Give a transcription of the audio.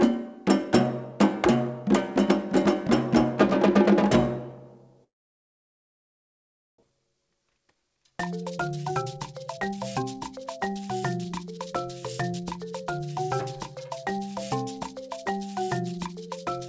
(no speech)